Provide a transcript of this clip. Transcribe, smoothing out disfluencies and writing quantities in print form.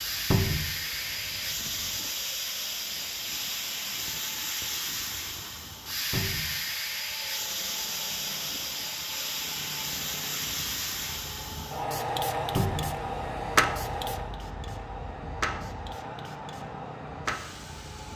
(no speech)